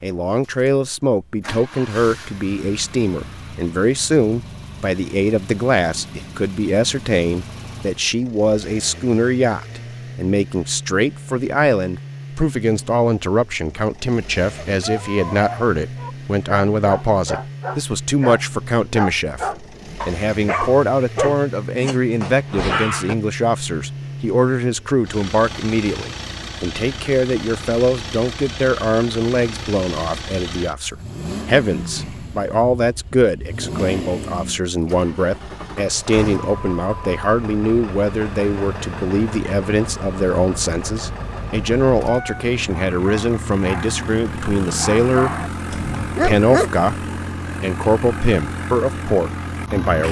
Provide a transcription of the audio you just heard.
A long trail of smoke betokened her to be a steamer, and very soon, by the aid of the glass, it could be ascertained that she was a schooner yacht, and making straight for the island. Proof against all interruption, Count Timascheff, as if he had not heard it, went on without pausing. This was too much for Count Timascheff, and having poured out a torrent of angry invective against the English officers, he ordered his crew to embark immediately. "And take care that your fellows don't get their arms and legs blown off," added the officer. "Heavens! By all that's good!" exclaimed both officers in one breath, as standing open-mouthed they hardly knew whether they were to believe the evidence of their own senses. A general altercation had arisen from a disagreement between the sailor Panofka and Corporal Pym, her of port, and by a